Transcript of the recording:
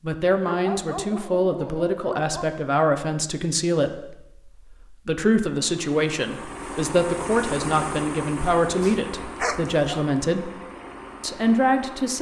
But their minds were too full of the political aspect of our offense to conceal it. The truth of the situation is that the court has not been given power to meet it, the judge lamented. And dragged to